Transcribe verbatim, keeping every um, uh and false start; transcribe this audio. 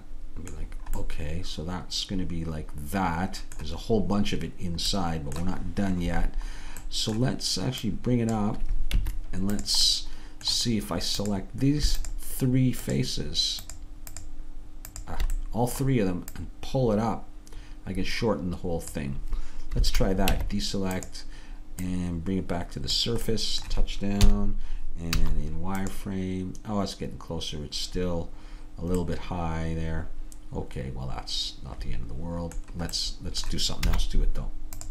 I'll be like, okay, so that's going to be like that. There's a whole bunch of it inside, but we're not done yet. So let's actually bring it up and let's see if I select these three faces, uh, all three of them, and pull it up, I can shorten the whole thing. Let's try that. Deselect and bring it back to the surface, touch down, and in wireframe. Oh, it's getting closer. It's still a little bit high there. Okay, well, that's not the end of the world. Let's let's do something else to it though.